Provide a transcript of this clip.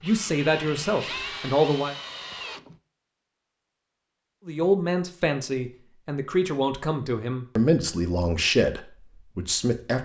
You say that yourself, and all the while the old man's fancy, and the creature won't come to him. Tremendously long shed, which Smith